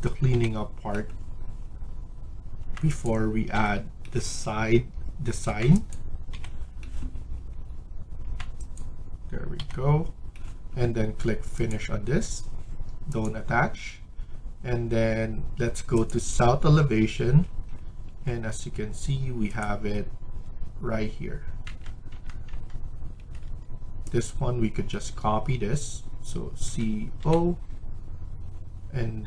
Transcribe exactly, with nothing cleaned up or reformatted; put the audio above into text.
the cleaning up part before we add the side design. There we go. And then click finish on this. Don't attach. And then let's go to south elevation. And as you can see, we have it right here. This one, we could just copy this. So C O and